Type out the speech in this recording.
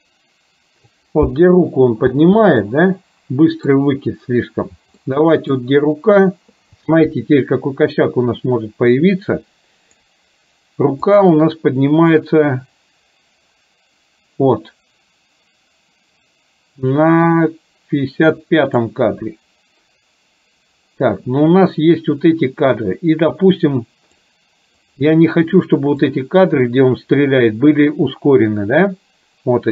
Вот где руку он поднимает, да? Быстрый выкид слишком. Давайте вот где рука. Смотрите, теперь какой косяк у нас может появиться. Рука у нас поднимается вот на 55-м кадре. Так, но у нас есть вот эти кадры. И, допустим, я не хочу, чтобы вот эти кадры, где он стреляет, были ускорены, да? Вот